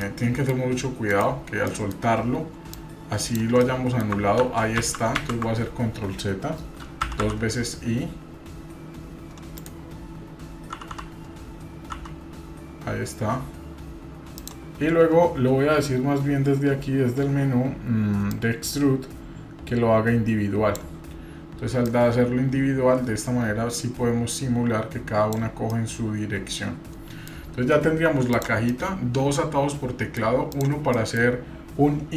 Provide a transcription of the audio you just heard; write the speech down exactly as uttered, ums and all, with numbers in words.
Tienen que tener mucho cuidado que al soltarlo, así lo hayamos anulado, ahí está. Entonces voy a hacer control Z, dos veces I. Ahí está. Y luego le voy a decir más bien desde aquí, desde el menú mmm, de Extrude, que lo haga individual. Entonces al hacerlo individual, de esta manera sí podemos simular que cada una coge en su dirección. Entonces ya tendríamos la cajita, dos atados por teclado, uno para hacer un